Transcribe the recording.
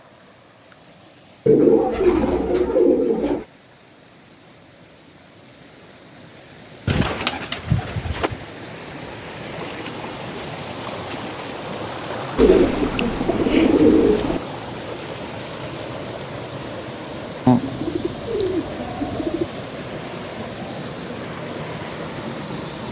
(no speech)